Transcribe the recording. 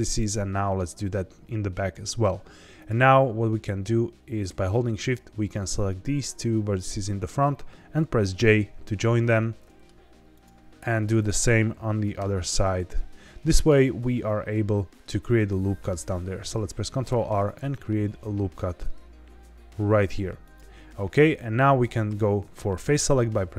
and now let's do that in the back as well. And now what we can do is by holding shift we can select these two vertices in the front and press J to join them, and do the same on the other side. This way we are able to create the loop cuts down there. So let's press Ctrl R and create a loop cut right here. Okay, and now we can go for face select by pressing